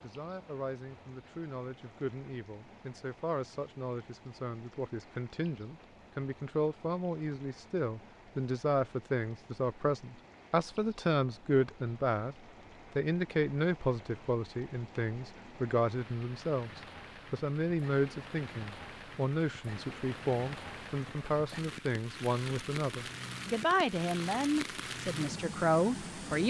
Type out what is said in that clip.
Desire arising from the true knowledge of good and evil, insofar as such knowledge is concerned with what is contingent, can be controlled far more easily still than desire for things that are present. As for the terms good and bad, they indicate no positive quality in things regarded in themselves, but are merely modes of thinking, or notions which we form from the comparison of things one with another. "Goodbye to him, then," said Mr. Crow, "for you